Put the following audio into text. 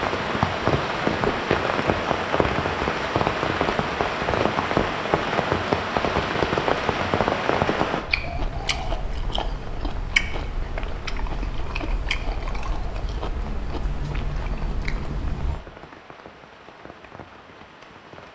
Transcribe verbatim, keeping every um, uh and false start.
(no speech)